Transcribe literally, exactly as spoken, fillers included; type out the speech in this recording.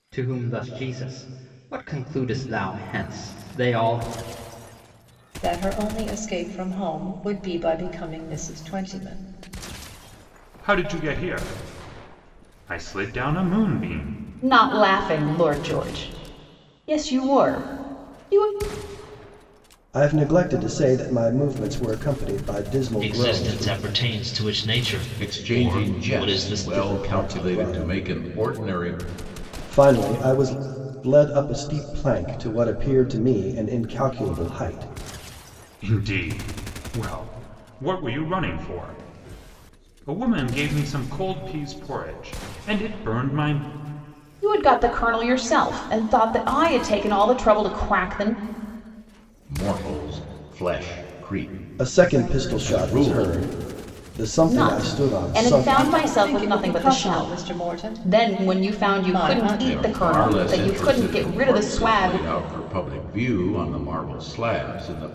To whom thus Jesus, what concludest thou hence? They all... That her only escape from home would be by becoming Missus Twentyman. How did you get here? I slid down a moonbeam. Not laughing, Lord George. Yes, you were. You were... I have neglected to say that my movements were accompanied by dismal groans. Existence appertains to its nature. Exchanging jets, what is this well calculated to make an ordinary... Finally, I was led up a steep plank to what appeared to me an incalculable height. Indeed. Well, what were you running for? A woman gave me some cold peas porridge, and it burned my... You had got the kernel yourself, and thought that I had taken all the trouble to crack them. Mortals, flesh, creep. A second pistol shot was heard. The something Not. I stood on And had found myself with nothing but the shell. Mister Morton. Then, when you found you couldn't I eat the kernel, that you couldn't get rid of the swag... out for public view on the marble slabs in the